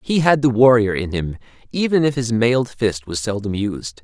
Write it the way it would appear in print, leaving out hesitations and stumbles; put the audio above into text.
He had the warrior in him, even if his mailed fist was seldom used.